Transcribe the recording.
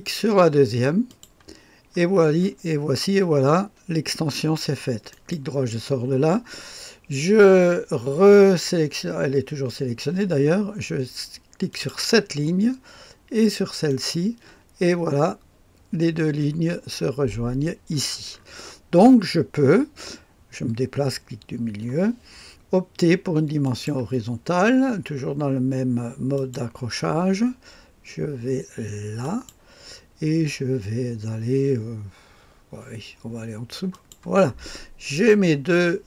sur la deuxième. Et voici et voilà, l'extension c'est faite. Clic droit, je sors de là. Je resélectionne, elle est toujours sélectionnée d'ailleurs. Je clique sur cette ligne et sur celle-ci. Et voilà, les deux lignes se rejoignent ici. Donc je me déplace, clic du milieu, opter pour une dimension horizontale, toujours dans le même mode d'accrochage. Je vais là. Et je vais aller, on va aller en dessous. Voilà, j'ai mes deux